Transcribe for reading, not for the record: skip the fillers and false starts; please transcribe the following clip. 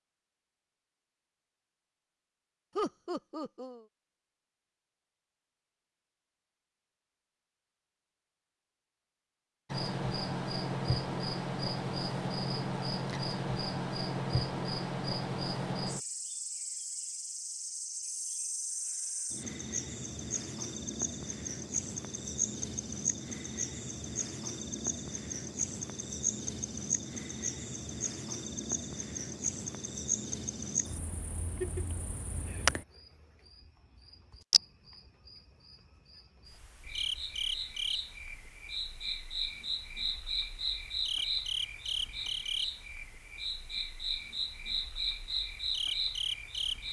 (no speech)